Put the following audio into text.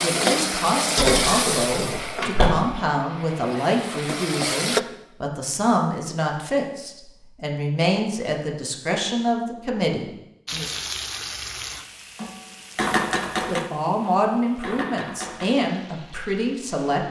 It is possible also to compound with a life refusal, but the sum is not fixed and remains at the discretion of the committee. With all modern improvements and a pretty select